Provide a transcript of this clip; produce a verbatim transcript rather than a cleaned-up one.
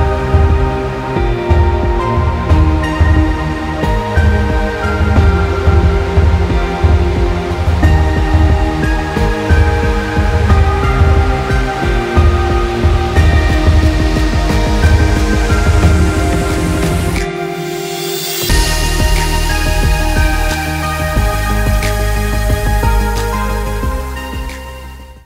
(no speech)